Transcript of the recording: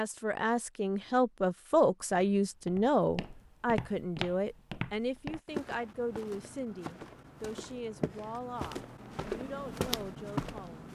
As for asking help of folks I used to know, I couldn't do it. And if you think I'd go to Lucindy, though she is wall off, you don't know Joe Combs.